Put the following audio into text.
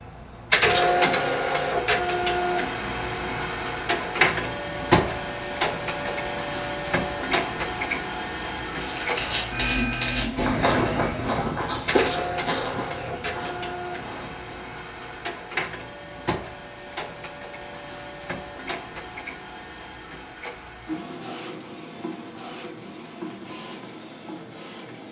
(no speech)